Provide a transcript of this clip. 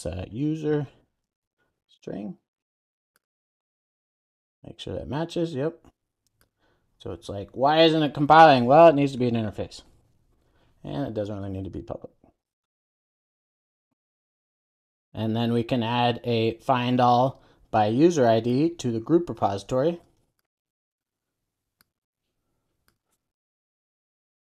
user string. Make sure that matches. Yep. So it's like, why isn't it compiling? Well, it needs to be an interface. And it doesn't really need to be public. And then we can add a find all by user ID to the group repository.